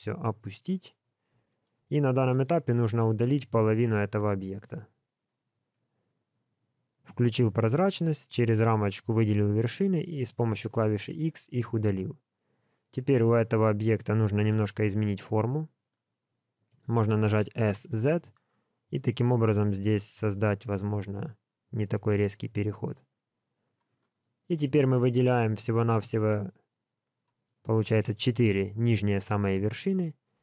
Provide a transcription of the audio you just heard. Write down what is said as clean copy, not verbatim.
Все, опустить. И на данном этапе нужно удалить половину этого объекта. Включил прозрачность, через рамочку выделил вершины и с помощью клавиши X их удалил. Теперь у этого объекта нужно немножко изменить форму. Можно нажать SZ и таким образом здесь создать, возможно, не такой резкий переход. И теперь мы выделяем всего-навсего, получается, 4 нижние самые вершины